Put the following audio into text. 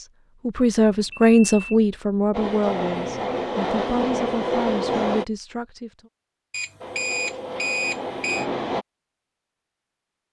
who preservest grains of wheat from rubber whirlwinds, that the bodies of our fathers from the destructive